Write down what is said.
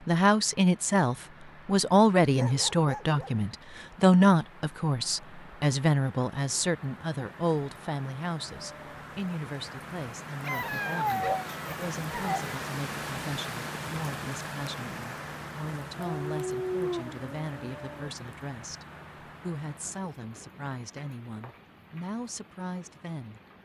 The house in itself was already an historic document, though not, of course, as venerable as certain other old family houses in University Place and Lower Fifth Avenue. It was impossible to make the confession more dispassionately, or in a tone less encouraging to the vanity of the person addressed, who had seldom surprised anyone, now surprised them.